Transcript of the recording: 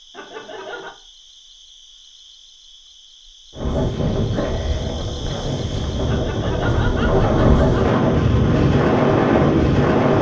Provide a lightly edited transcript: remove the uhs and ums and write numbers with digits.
(no speech)